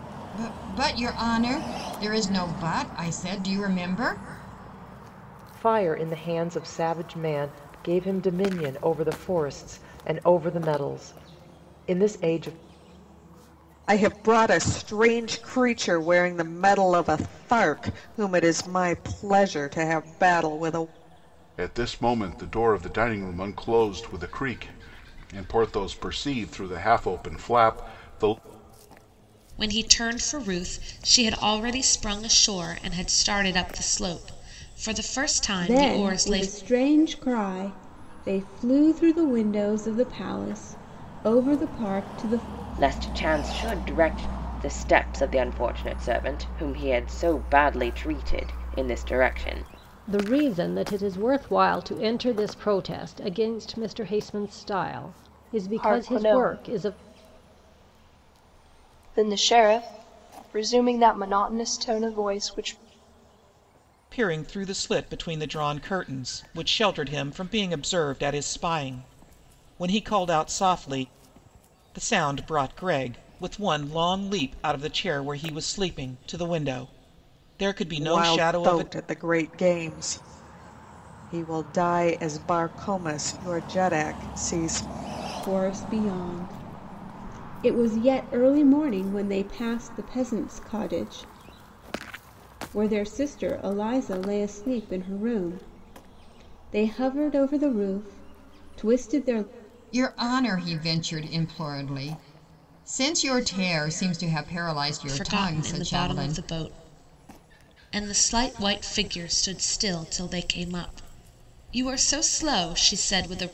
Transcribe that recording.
But, Your Honor, there is no but, I said. Do you remember? Fire in the hands of savage man gave him dominion over the forests and over the metals. In this age of... I have brought a strange creature wearing the metal of a Thark, whom it is my pleasure to have battle with a... At this moment the door of the dining room unclosed with a creak, and Porthos perceived through the half-open flap the... When he turned for Ruth, she had already sprung ashore and had started up the slope. For the first time the oars lay... With a strange cry, they flew through the windows of the palace, over the park to the... Lest chance should direct the steps of the unfortunate servant, whom he had so badly treated, in this direction. The reason that it is worthwhile to enter this protest against Mr. Haseman's style is because his work is of... Then the sheriff, resuming that monotonous tone of voice which... Peering through the slit between the drawn curtains, which sheltered him from being observed at his spying. When he called out softly, the sound brought Greg, with one long leap out of the chair where he was sleeping, to the window. There could be no shadow of it. At the great games. He will die as Barcomas, your Jeddak, sees forest beyond. It was yet early morning when they passed the peasant's cottage, where their sister Eliza lay asleep in her room. They hovered over the roof, twisted their... Your Honor, he ventured imploringly, since your terror seems to have paralyzed your tongue, said Chapelain. In the bottom of the boat, and the slight white figure stood still till they came up. You are so slow, she said with a